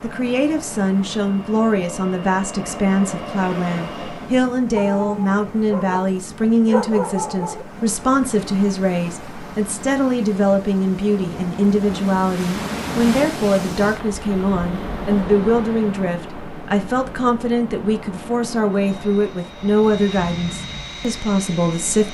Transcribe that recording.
The creative sun shone glorious on the vast expanse of cloudland, hill and dale, mountain and valley springing into existence, responsive to his rays, and steadily developing in beauty and individuality. When therefore the darkness came on, and the bewildering drift, I felt confident that we could force our way through it with no other guidance. It is possible to sift